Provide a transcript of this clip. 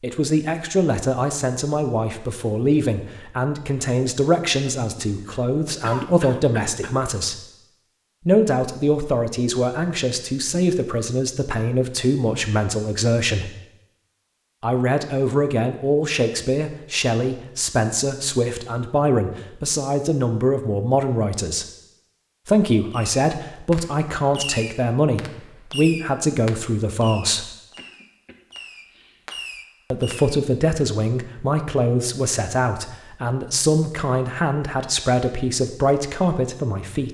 It was the extra letter I sent to my wife before leaving, and contains directions as to clothes and other domestic matters. No doubt the authorities were anxious to save the prisoners the pain of too much mental exertion. I read over again all Shakespeare, Shelley, Spenser, Swift and Byron, besides a number of more modern writers. "Thank you," I said, "but I can't take their money." We had to go through the farce. At the foot of the debtor's wing, my clothes were set out, and some kind hand had spread a piece of bright carpet for my feet.